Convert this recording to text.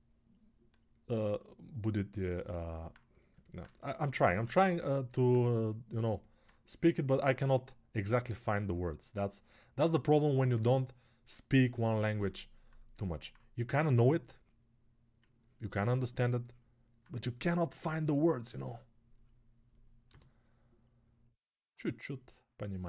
будет I'm trying to speak it, but I cannot exactly find the words. That's the problem when you don't speak one language too much. You kind of know it, you kind of understand it, but you cannot find the words, Чуть-чуть понимаю.